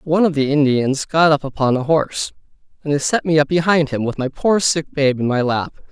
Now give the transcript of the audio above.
One of the Indians got up upon a horse, and they set me up behind him with my poor sick babe in my lap.